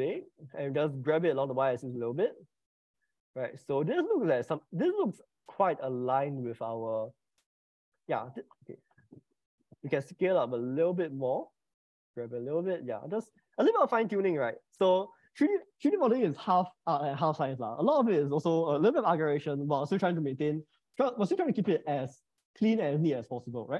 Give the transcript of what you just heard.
and just grab it along the y-axis a little bit. Right, so this looks quite aligned with our, okay. You can scale up a little bit more, grab a little bit, just a little bit of fine tuning, right? So 3D modeling is half art and half science. A lot of it is also a little bit of aggregation while still trying to keep it as clean and neat as possible, right?